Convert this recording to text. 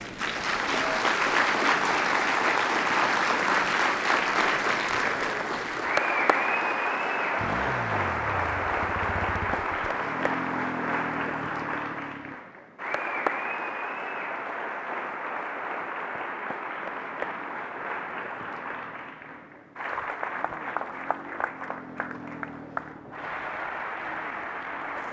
(no speech)